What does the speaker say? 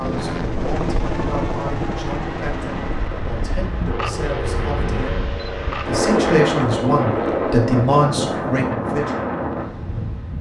Und the situation is one that demands great vigilance.